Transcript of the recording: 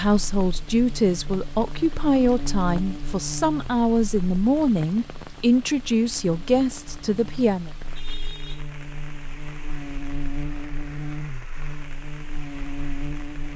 Household duties will occupy your time for some hours in the morning. Introduce your guests to the piano.